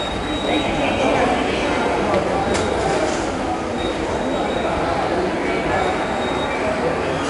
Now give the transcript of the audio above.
(no speech)